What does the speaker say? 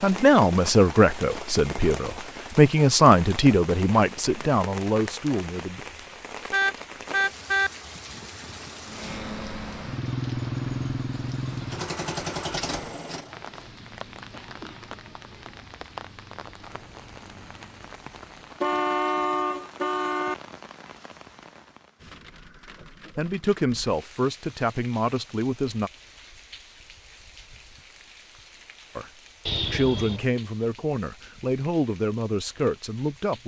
"And now, Messer Greco," said Piero, making a sign to Tito that he might sit down on a low stool near the door. And betook himself first to tapping modestly with his knuckles. Children came from their corner, laid hold of their mother's skirts, and looked up